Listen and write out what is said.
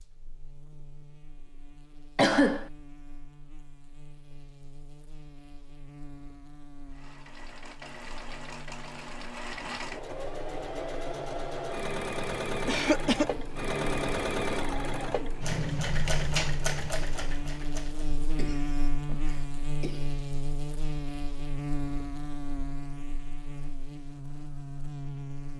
(no speech)